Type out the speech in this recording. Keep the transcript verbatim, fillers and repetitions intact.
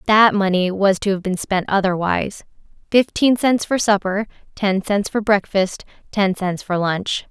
That money was to have been spent otherwise. fifteen cents for supper, ten cents for breakfast, ten cents for lunch.